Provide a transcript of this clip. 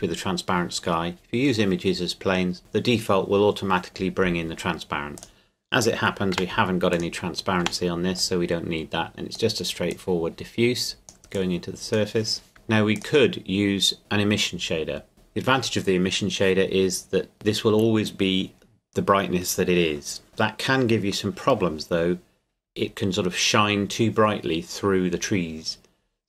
with a transparent sky. If you use images as planes, the default will automatically bring in the transparent. As it happens, we haven't got any transparency on this, so we don't need that, and it's just a straightforward diffuse going into the surface. Now we could use an emission shader. The advantage of the emission shader is that this will always be the brightness that it is. That can give you some problems though. It can sort of shine too brightly through the trees.